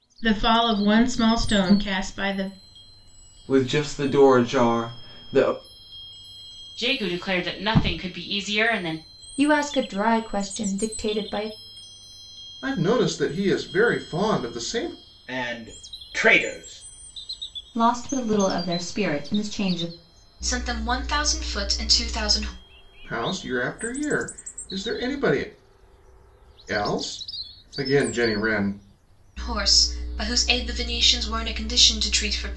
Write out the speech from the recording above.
The fall of one small stone cast by the... With just the door ajar, Jagu declared that nothing could be easier, and then... You ask a dry question dictated by... I've noticed that he is very fond of the same... And traitors. Lost but a little of their spirit in this change of... Sent them 1,000 foot and 2,000... House year after year. Is there anybody else? Again, Jenny Wren. Horse, by whose aid the Venetians were in a condition to treat for